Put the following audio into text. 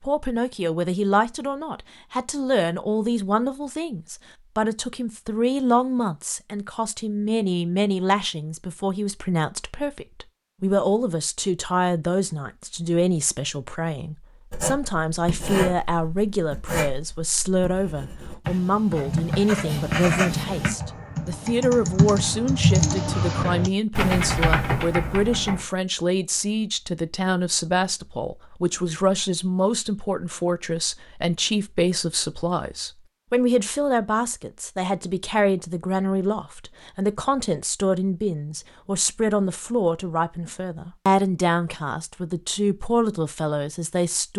Poor Pinocchio, whether he liked it or not, had to learn all these wonderful things, but it took him 3 long months and cost him many, many lashings before he was pronounced perfect. We were all of us too tired those nights to do any special praying. Sometimes I fear our regular prayers were slurred over or mumbled in anything but reverent haste. The theatre of war soon shifted to the Crimean Peninsula, where the British and French laid siege to the town of Sebastopol, which was Russia's most important fortress and chief base of supplies. When we had filled our baskets, they had to be carried to the granary loft, and the contents stored in bins or spread on the floor to ripen further. Sad and downcast were the 2 poor little fellows as they stood